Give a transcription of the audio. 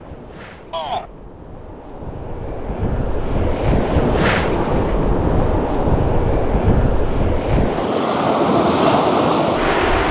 (no speech)